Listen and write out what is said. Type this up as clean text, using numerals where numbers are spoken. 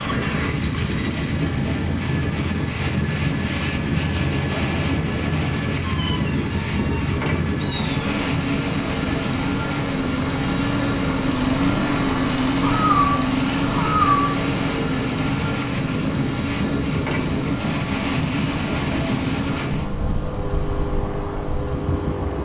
(no speech)